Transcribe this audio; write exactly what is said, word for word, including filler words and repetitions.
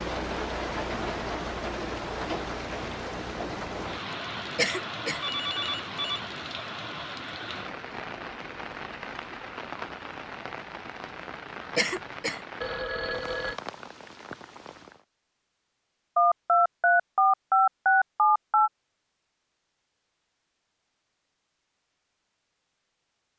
(no speech)